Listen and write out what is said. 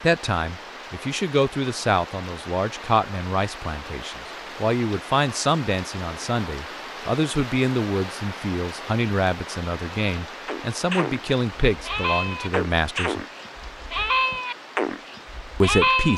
that time, if you should go through the South on those large cotton and rice plantations, while you would find some dancing on Sunday, others would be in the woods and fields hunting rabbits and other game, and some would be killing pigs belonging to their masters. Was at peace